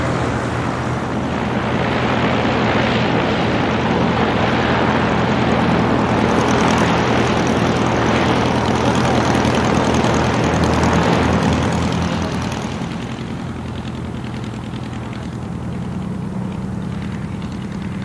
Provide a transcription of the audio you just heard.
(no speech)